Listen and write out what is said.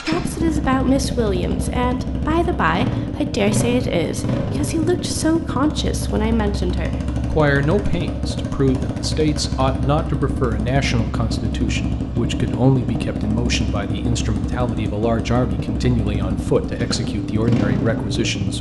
Perhaps it is about Miss Williams, and, by the by, I dare say it is, because he looked so conscious when I mentioned her. Require no pains to prove that the states ought not to prefer a national constitution, which could only be kept in motion by the instrumentality of a large army continually on foot to execute the ordinary requisitions